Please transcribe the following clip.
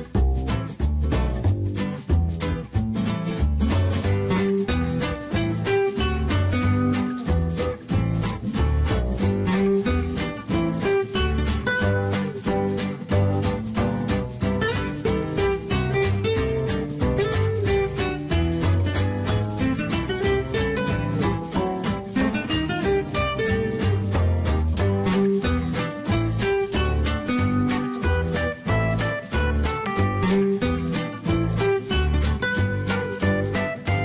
(no speech)